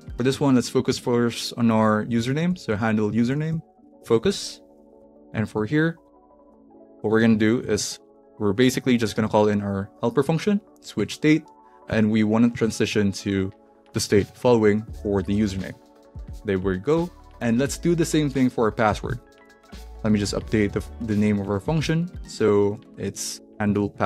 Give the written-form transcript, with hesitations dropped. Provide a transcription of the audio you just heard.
For this one, let's focus first on our username. So handle username, focus. And for here, what we're going to do is we're basically just going to call in our helper function, switch state, and we want to transition to the state following for the username. There we go. And let's do the same thing for our password. Let me just update the name of our function. So it's handle